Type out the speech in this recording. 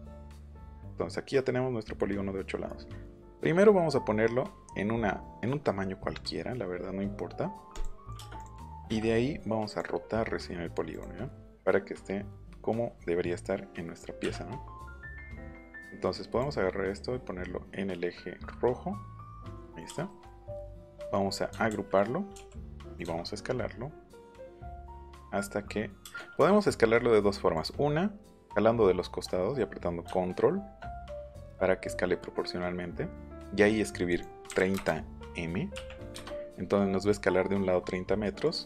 Entonces aquí ya tenemos nuestro polígono de 8 lados. Primero vamos a ponerlo en un tamaño cualquiera, la verdad no importa. Y de ahí vamos a rotar recién el polígono, ¿ya? Para que esté como debería estar en nuestra pieza, ¿no? Entonces podemos agarrar esto y ponerlo en el eje rojo. Ahí está. Vamos a agruparlo y vamos a escalarlo hasta que... Podemos escalarlo de dos formas. Una, escalando de los costados y apretando control para que escale proporcionalmente. Y ahí escribir 30M. Entonces nos va a escalar de un lado 30 metros